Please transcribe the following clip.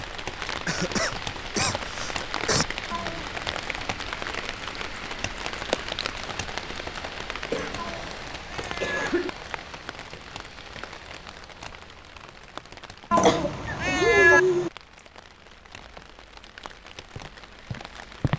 (no speech)